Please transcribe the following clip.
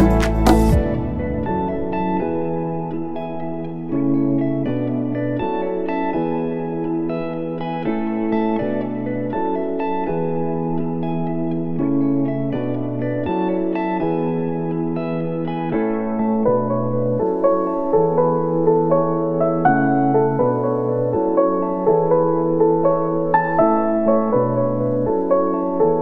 (no speech)